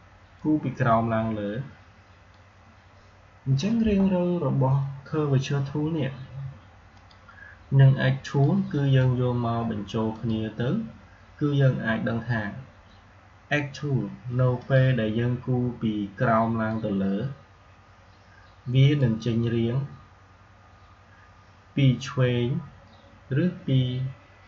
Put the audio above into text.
cú bị cào lang lửa chẳng riêng rồi bỏ khơi về cho thú nè nhưng ai thú cư dân vô màu bình trồ khnia tới cư dân ai đăng hàng actual no pay để dân cú bị cào lang từ lửa vì nền trình riêng pi chuối rước pi